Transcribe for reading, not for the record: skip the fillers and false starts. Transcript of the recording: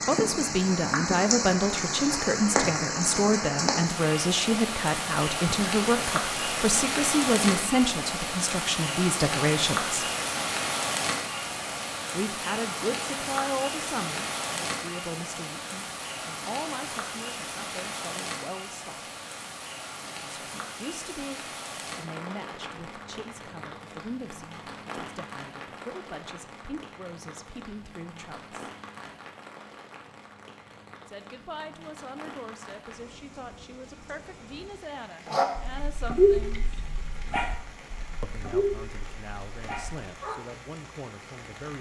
While this was being done, Diva bundled her chintz curtains together and stored them and the roses she had cut out into her work cart, for secrecy was an essential to the construction of these decorations. We've had a good supply all the summer, agreeable Mr. Wheaton, and all my customers have got their shelves well stocked. It used to be, and they matched with the chintz cover of the window seat, which was decorated with little bunches of pink roses peeping through trellis. Said goodbye to us on her doorstep as if she thought she was a perfect Venus Anna. Anna something. Looking out onto the canal ran slant so that one corner formed a very